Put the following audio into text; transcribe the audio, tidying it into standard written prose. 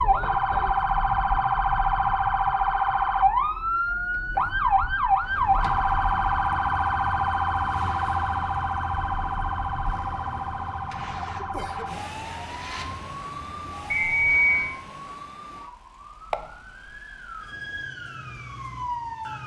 (no speech)